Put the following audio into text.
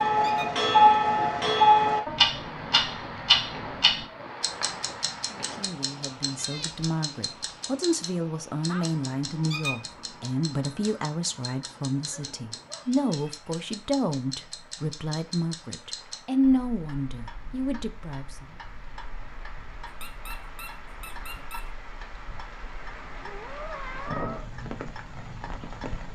Kennedy had been so good to Margaret. Houghtonsville was on the main line to New York, and but a few hours' ride from the city. "No, of course you don't," replied Margaret. "And no wonder. You would deprive some."